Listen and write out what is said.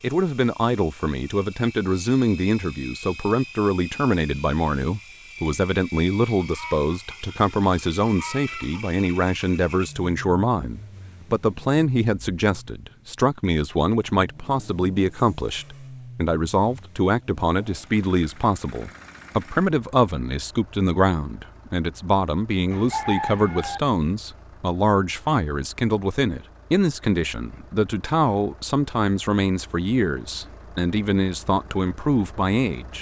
It would have been idle for me to have attempted resuming the interview so peremptorily terminated by Marnoo, who was evidently little disposed to compromise his own safety by any rash endeavours to ensure mine; but the plan he had suggested struck me as one which might possibly be accomplished, and I resolved to act upon it as speedily as possible. A primitive oven is scooped in the ground, and its bottom being loosely covered with stones, a large fire is kindled within it. In this condition the Tutao sometimes remains for years, and even is thought to improve by age.